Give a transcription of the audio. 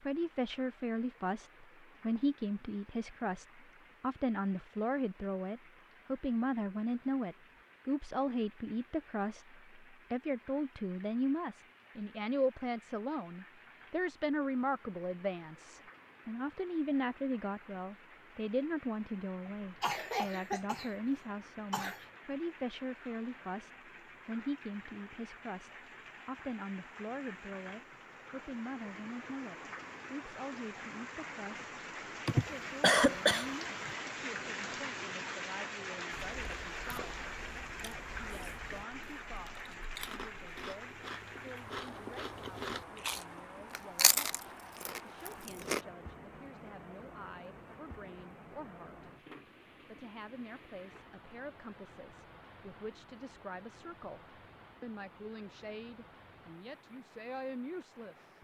Freddy Fisher fairly fussed when he came to eat his crust. Often on the floor he'd throw it, hoping Mother wouldn't know it. Oops all hate to eat the crust. If you're told to, then you must. In annual plants alone, there's been a remarkable advance. And often even after they got well, they did not want to go away. They liked the doctor in his house so much. Freddy Fisher fairly fussed when he came to eat his crust. Often on the floor he'd throw it, hoping Mother wouldn't know it. Oops all hate to eat the crust. If you're told to, then you must. To a certain point, it was the lively and regarded as himself that he had gone too far. And with the good, filled in the right house with a narrow, yellow head. The shorthand judge appears to have no eye, or brain, or heart, but to have in their place a pair of compasses with which to describe a circle. In my cooling shade, and yet you say I am useless.